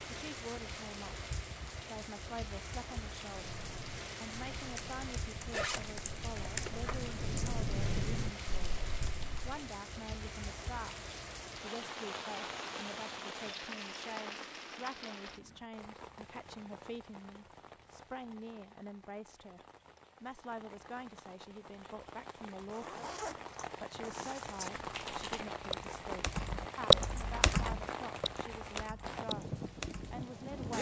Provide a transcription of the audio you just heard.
The chief warder came up, gave Maslova a slap on the shoulder, and making a sign with his head for her to follow, led her into the corridor of the women's ward. One dark man with a moustache, the rescue face and the back of his head clean shaved, rattling with his chains and catching her feet in them, sprang near and embraced her. Maslova was going to say she had been brought back from the law courts, but she was so tired she did not care to speak. At about 5 o'clock she was allowed to go, and was led away